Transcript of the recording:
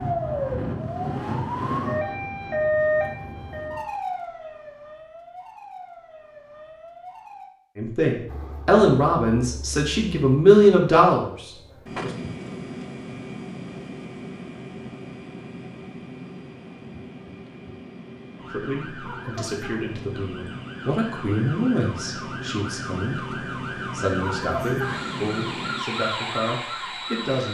Same thing. Ellen Robbins said she'd give $1 million. Quickly and disappeared into the blue room. What a queen who is, she exclaimed, suddenly stopping. Oh, said Dr. Carl. It doesn't.